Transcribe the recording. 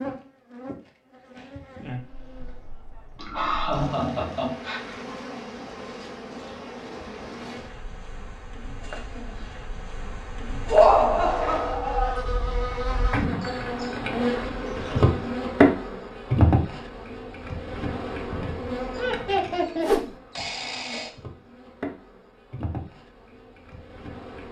(no speech)